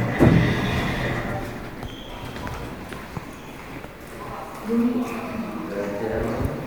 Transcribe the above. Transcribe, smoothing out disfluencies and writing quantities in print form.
(no speech)